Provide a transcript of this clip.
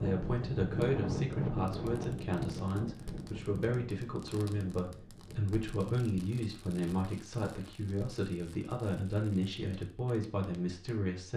They appointed a code of secret passwords and countersigns which were very difficult to remember, and which were only used when they might excite the curiosity of the other and uninitiated boys by their mysterious